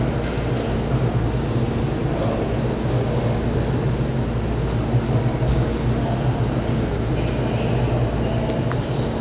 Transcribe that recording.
(no speech)